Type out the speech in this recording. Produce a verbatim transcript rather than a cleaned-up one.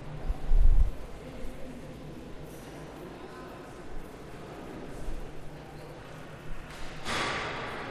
(no speech)